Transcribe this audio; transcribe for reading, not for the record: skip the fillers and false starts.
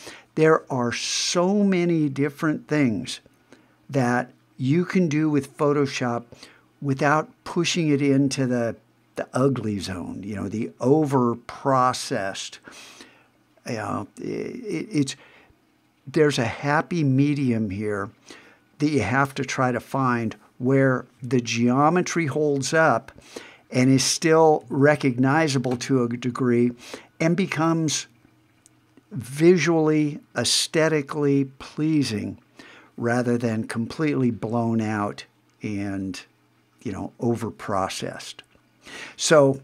There are so many different things that you can do with Photoshop without pushing it into the ugly zone, you know, the over-processed. There's a happy medium here that you have to try to find where the geometry holds up and is still recognizable to a degree and becomes visually, aesthetically pleasing rather than completely blown out and, you know, over-processed. So